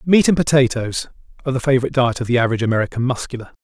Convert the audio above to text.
Meat and potatoes are the favourite diet of the average American muscular.